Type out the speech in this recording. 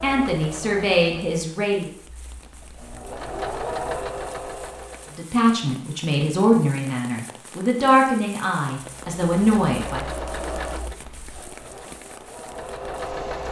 Anthony surveyed his radio detachment, which made his ordinary manner, with a darkening eye, as though annoyed by